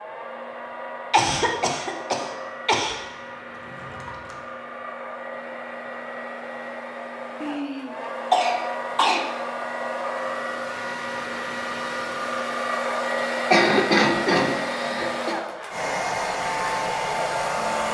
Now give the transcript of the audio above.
(no speech)